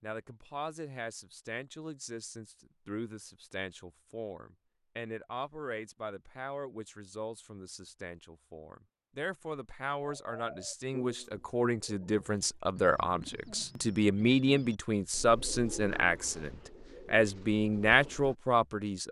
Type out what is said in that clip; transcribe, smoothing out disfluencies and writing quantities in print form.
Now, the composite has substantial existence through the substantial form, and it operates by the power which results from the substantial form. Therefore, the powers are not distinguished according to the difference of their objects, to be a medium between substance and accident, as being natural properties